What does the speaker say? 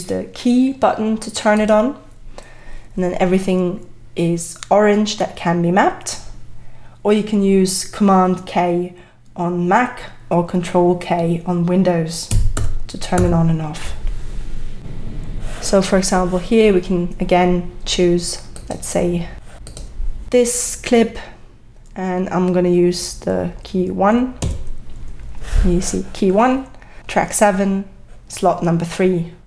the key button to turn it on, and then everything is orange that can be mapped. Or you can use Command K on Mac or Control K on Windows to turn it on and off. So for example here we can again choose, let's say, this clip, and I'm going to use the key 1. You see key 1, track 7, slot number 3.